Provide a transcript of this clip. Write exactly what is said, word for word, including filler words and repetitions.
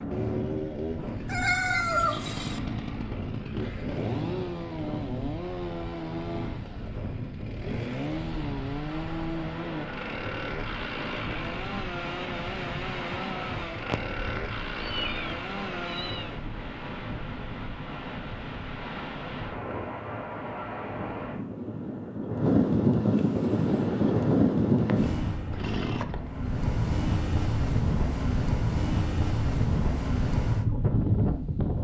(no speech)